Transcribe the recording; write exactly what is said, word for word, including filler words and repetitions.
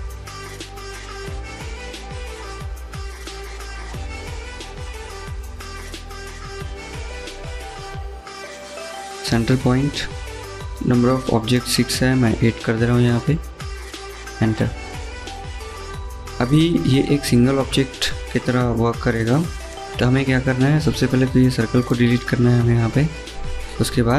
Centre point, number of object six है, मैं eight कर दे रहा हूँ यहाँ पे, एंटर। अभी ये एक सिंगल ऑब्जेक्ट की तरह वर्क करेगा। तो हमें क्या करना है, सबसे पहले तो ये सर्कल को डिलीट करना है हमें यहाँ पे। उसके बाद